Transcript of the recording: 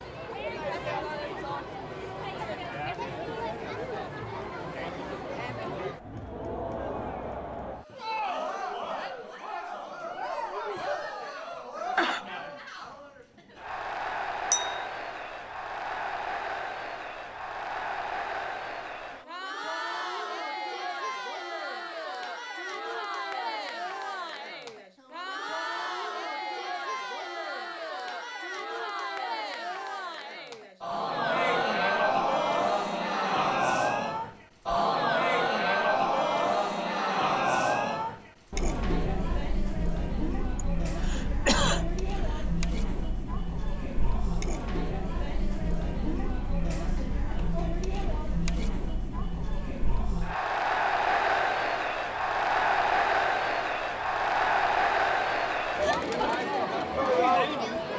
(no speech)